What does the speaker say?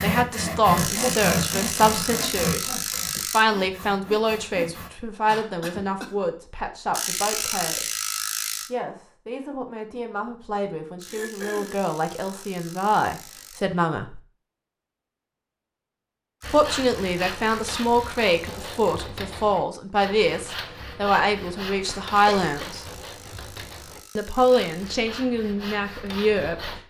They had to stop the search for a substitute. Finally found willow trees, which provided them with enough wood to patch up the boat cave. Yes, these are what my dear mother played with when she was a little girl like Elsie and Vi, said Mama. Fortunately, they found a small creek at the foot of the falls, and by this, they were able to reach the highlands. Napoleon, changing the map of Europe,